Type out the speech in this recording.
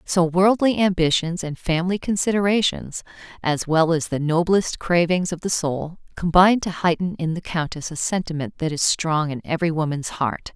So worldly ambitions and family considerations, as well as the noblest cravings of the soul, combine to heighten in the Countess a sentiment that is strong in every woman's heart,